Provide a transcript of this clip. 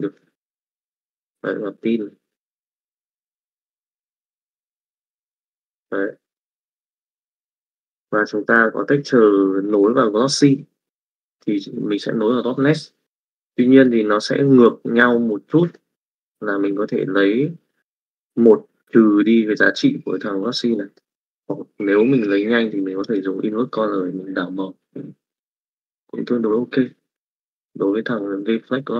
Phải là pin. Đấy. Và chúng ta có texture nối vào glossy thì mình sẽ nối vào roughness. Tuy nhiên thì nó sẽ ngược nhau một chút, là mình có thể lấy 1 trừ đi cái giá trị của thằng glossy này. Hoặc nếu mình lấy nhanh thì mình có thể dùng invert color để mình đảo màu, cũng tương đối ok đối với thằng reflect glossy.